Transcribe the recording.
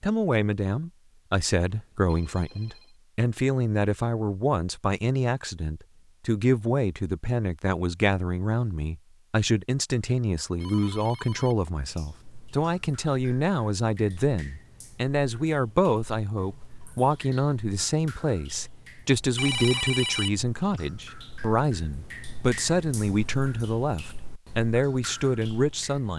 "Come away, madame," I said, growing frightened, and feeling that if I were once, by any accident, to give way to the panic that was gathering round me, I should instantaneously lose all control of myself. "So I can tell you now as I did then, and as we are both, I hope, walking on to the same place, just as we did to the trees and cottage, horizon. But suddenly we turned to the left, and there we stood in rich sunlight.